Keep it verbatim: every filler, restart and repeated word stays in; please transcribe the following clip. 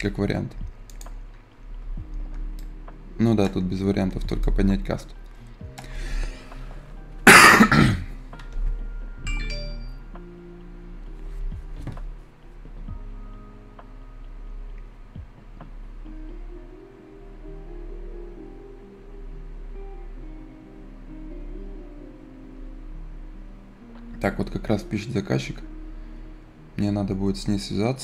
Как вариант. Ну да, тут без вариантов, только поднять касту. Так, вот как раз пишет заказчик. Мне надо будет с ней связаться.